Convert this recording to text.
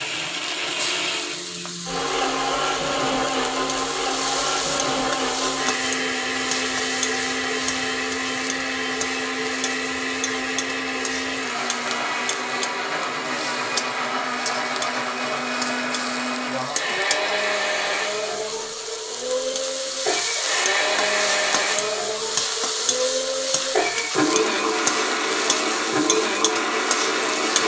(no speech)